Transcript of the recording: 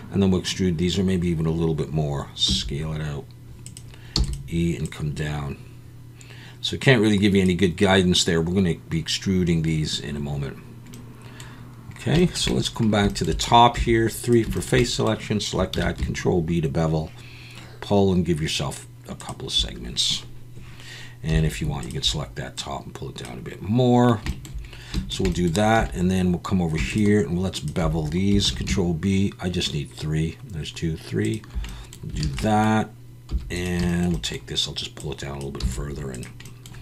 And then we'll extrude these, or maybe even a little bit more. Scale it out. E and come down. So can't really give you any good guidance there. We're going to be extruding these in a moment. Okay, so let's come back to the top here. 3 for face selection. Select that. Control B to bevel. Pull and give yourself a couple of segments. And if you want, you can select that top and pull it down a bit more. So we'll do that, and then we'll come over here and let's bevel these. Control B. I just need 3. There's 2, 3. We'll do that, and we'll take this. I'll just pull it down a little bit further and